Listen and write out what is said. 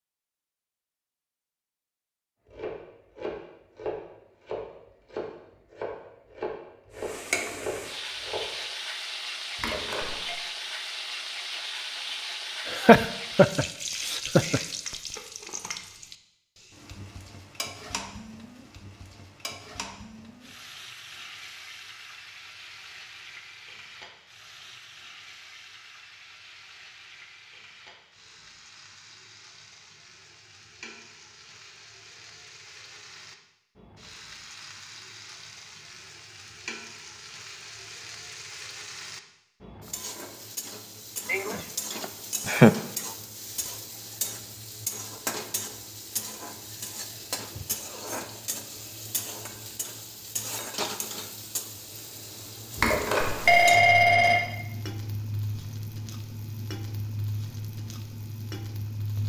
(no speech)